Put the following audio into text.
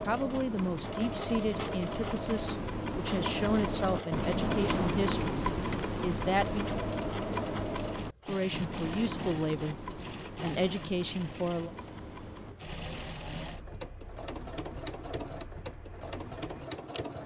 Probably the most deep-seated antithesis which has shown itself in educational history is that between preparation for useful labor and education for a life.